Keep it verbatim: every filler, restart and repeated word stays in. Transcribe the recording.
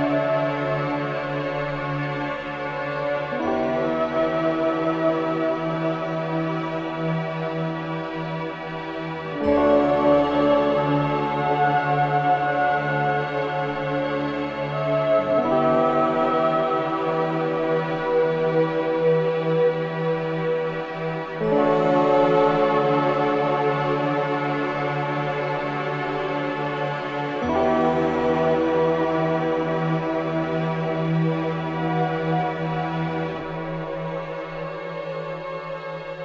(no speech)